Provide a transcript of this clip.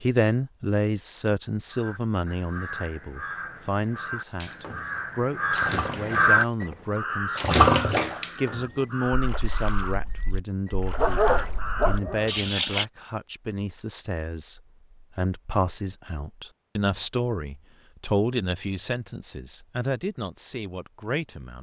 He then lays certain silver money on the table, finds his hat, gropes his way down the broken stairs, gives a good morning to some rat-ridden doorkeeper in bed in a black hutch beneath the stairs, and passes out. Enough story, told in a few sentences, and I did not see what great amount